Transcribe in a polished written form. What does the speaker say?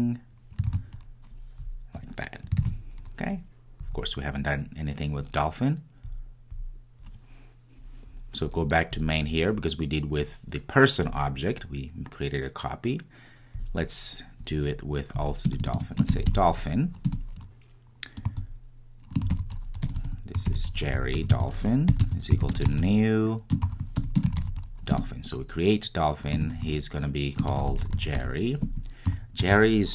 like that. Okay. Of course, we haven't done anything with dolphin. So go back to main here because we did with the person object. We created a copy. Let's do it with also the dolphin. Let's say dolphin. This is Jerry dolphin is equal to new dolphin. So we create dolphin. He's going to be called Jerry. Jerry's